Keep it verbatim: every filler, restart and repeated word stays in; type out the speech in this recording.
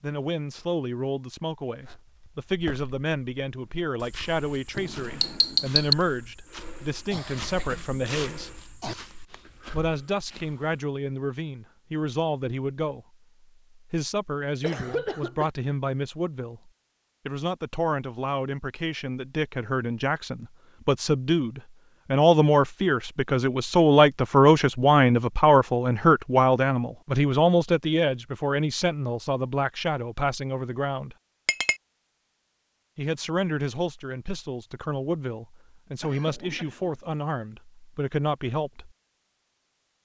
Then a wind slowly rolled the smoke away. The figures of the men began to appear like shadowy tracery, and then emerged, distinct and separate from the haze. But as dusk came gradually in the ravine, he resolved that he would go. His supper, as usual, was brought to him by Miss Woodville. It was not the torrent of loud imprecation that Dick had heard in Jackson, but subdued, and all the more fierce because it was so like the ferocious whine of a powerful and hurt wild animal. But he was almost at the edge before any sentinel saw the black shadow passing over the ground. He had surrendered his holster and pistols to Colonel Woodville, and so he must issue forth unarmed, but it could not be helped.